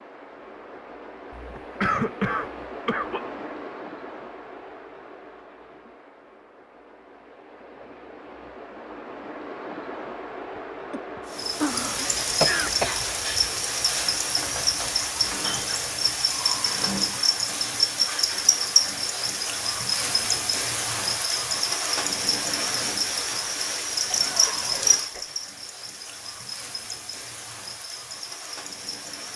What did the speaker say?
(no speech)